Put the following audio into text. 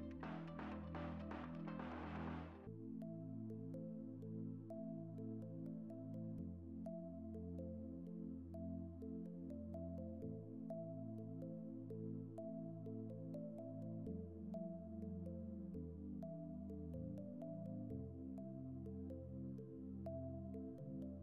(no speech)